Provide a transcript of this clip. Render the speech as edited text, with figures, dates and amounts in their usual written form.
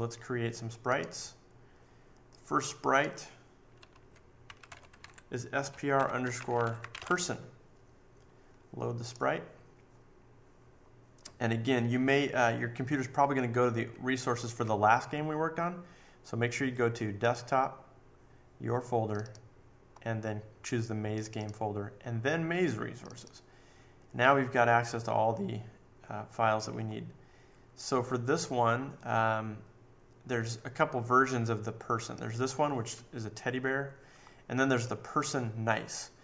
Let's create some sprites. First sprite is SPR_person. Load the sprite. And again, you may your computer's probably going to go to the resources for the last game we worked on. So make sure you go to Desktop, Your Folder, and then choose the Maze game folder, and then Maze resources. Now we've got access to all the files that we need. So for this one, there's a couple versions of the person. There's this one, which is a teddy bear, and then there's the person nice.